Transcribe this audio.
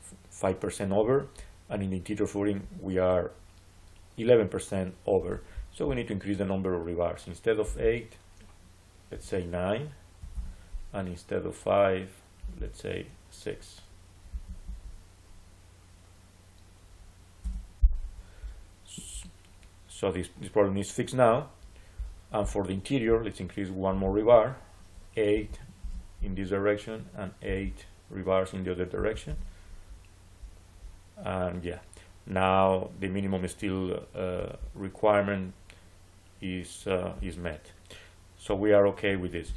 5% over, and in the interior footing we are 11% over. So we need to increase the number of rebars. Instead of 8, let's say 9, and instead of 5, let's say 6. So this problem is fixed now. And for the interior, let's increase one more rebar, 8 in this direction and 8 rebars in the other direction. And yeah, now the minimum steel requirement is met. So we are okay with this.